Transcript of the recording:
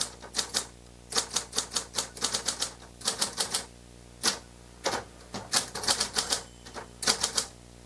(no speech)